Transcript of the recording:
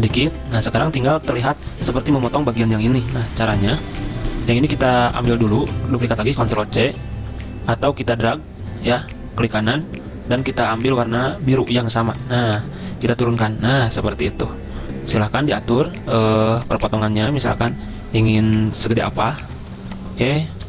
sedikit. Nah sekarang tinggal terlihat seperti memotong bagian yang ini. Nah caranya, yang ini kita ambil dulu, duplikat lagi, Ctrl C, atau kita drag ya, klik kanan, dan kita ambil warna biru yang sama. Nah kita turunkan. Nah seperti itu. Silahkan diatur perpotongannya, misalkan ingin segede apa. Oke,